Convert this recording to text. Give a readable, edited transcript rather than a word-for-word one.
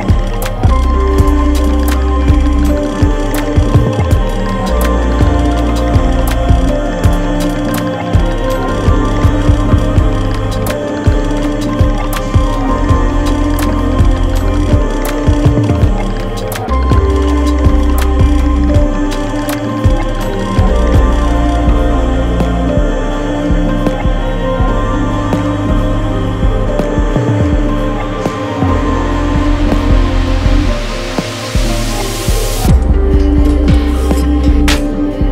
(no speech)